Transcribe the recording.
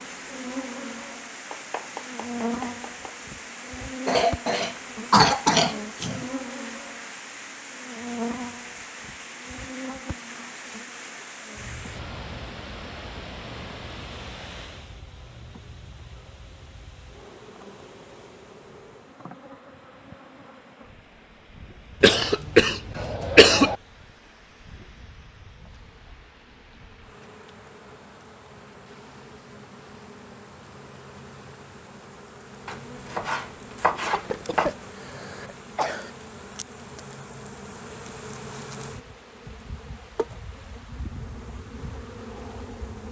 (no speech)